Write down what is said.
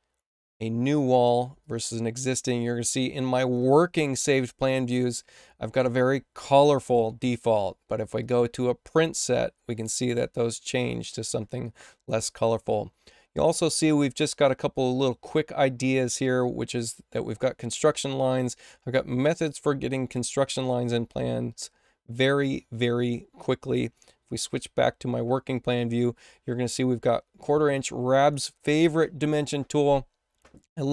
a new wall versus an existing. You're going to see in my working saved plan views, I've got a very colorful default, but if we go to a print set, we can see that those change to something less colorful. You also see we've just got a couple of little quick ideas here, which is that we've got construction lines. I've got methods for getting construction lines in plans very, very quickly. If we switch back to my working plan view, you're going to see we've got 1/4 inch, Rab's favorite dimension tool.